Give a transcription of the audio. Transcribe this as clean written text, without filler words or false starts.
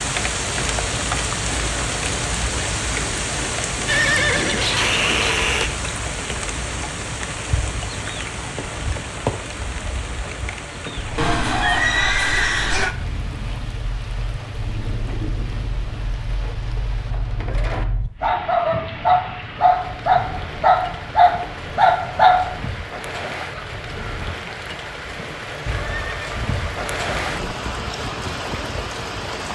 (no speech)